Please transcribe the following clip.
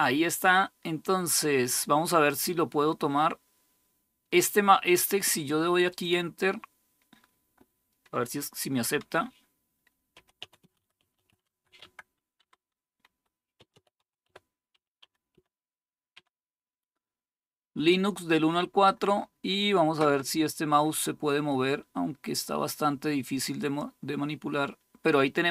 Ahí está. Entonces vamos a ver si lo puedo tomar. Si yo le doy aquí Enter, a ver si me acepta. Linux del 1 al 4 y vamos a ver si este mouse se puede mover, aunque está bastante difícil de manipular, pero ahí tenemos